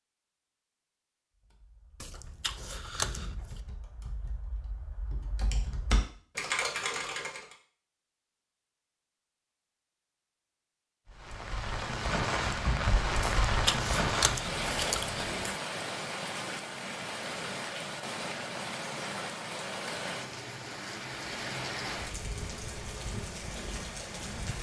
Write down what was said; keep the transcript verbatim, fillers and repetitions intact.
(no speech)